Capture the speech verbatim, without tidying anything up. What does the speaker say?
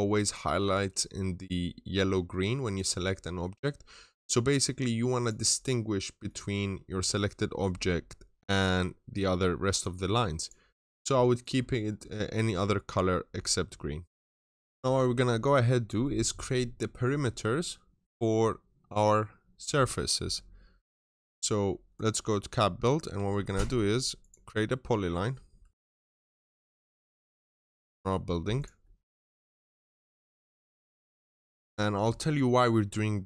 always highlights in the yellow green when you select an object. So basically you want to distinguish between your selected object and the other rest of the lines. So I would keep it uh, any other color except green. Now what we're gonna go ahead do is create the perimeters for our surfaces. So let's go to cap build, and what we're gonna do is create a polyline for our building. And I'll tell you why we're doing